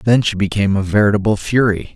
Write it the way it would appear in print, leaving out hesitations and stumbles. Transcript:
Then she became a veritable fury.